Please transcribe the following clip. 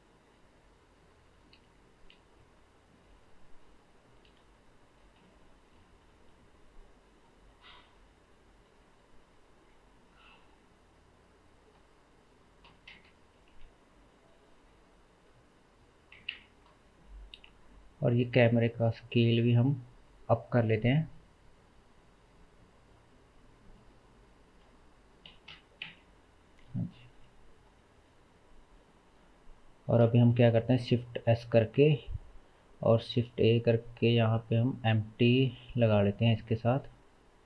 और ये कैमरे का स्केल भी हम अप कर लेते हैं। और अभी हम क्या करते हैं, शिफ्ट एस करके और शिफ्ट ए करके यहाँ पे हम एम्प्टी लगा लेते हैं इसके साथ।